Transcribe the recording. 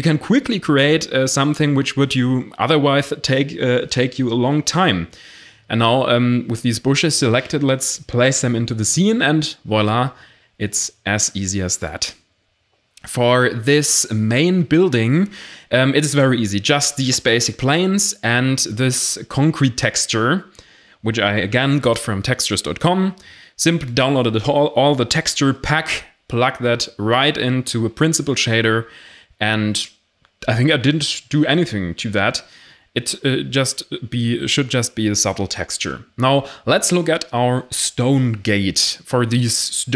You can quickly create something which would you otherwise take you a long time. And now with these bushes selected, let's place them into the scene, and voila, it's as easy as that. For this main building, it is very easy. Just these basic planes and this concrete texture, which I again got from textures.com. Simply downloaded all the texture pack, plug that right into a Principled shader, and I think I didn't do anything to that. It should just be a subtle texture. Now let's look at our stone gate. For these